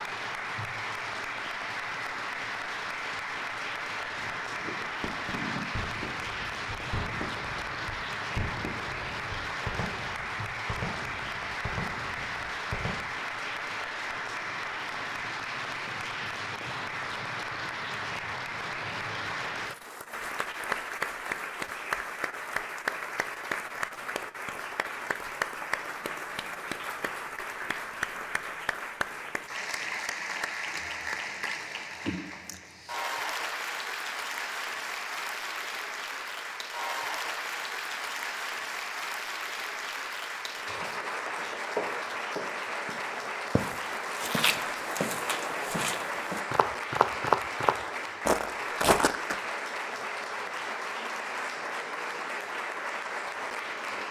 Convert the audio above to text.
(no speech)